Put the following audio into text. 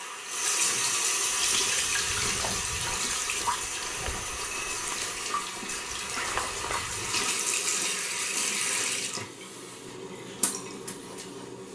(no speech)